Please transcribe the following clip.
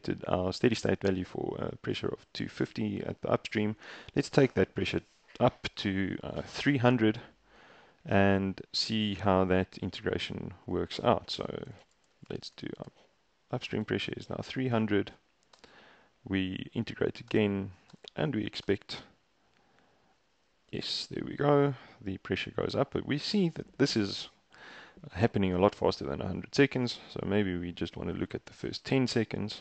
to our steady state value for a pressure of 250 at the upstream. Let's take that pressure up to 300 and see how that integration works out. So let's do upstream pressure is now 300. We integrate again and we expect, yes, there we go, the pressure goes up, but we see that this is happening a lot faster than 100 seconds, so maybe we just want to look at the first 10 seconds.